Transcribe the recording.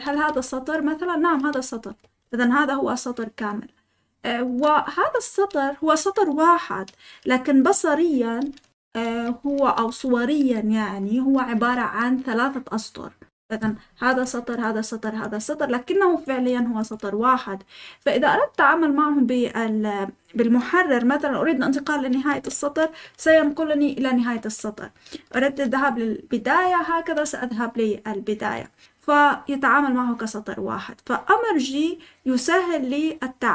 هل هذا السطر مثلا؟ نعم هذا السطر، إذن هذا هو السطر كامل. وهذا السطر هو سطر واحد، لكن بصريا هو أو صوريا يعني هو عبارة عن 3 أسطر. إذن هذا سطر هذا سطر هذا سطر، لكنه فعليا هو سطر واحد. فإذا أردت التعامل معهم بالمحرر، مثلا أريد الانتقال لنهاية السطر سينقلني إلى نهاية السطر، أردت الذهاب للبداية هكذا سأذهب للبداية، فيتعامل معه كسطر واحد. فأمر G يسهل لي التعامل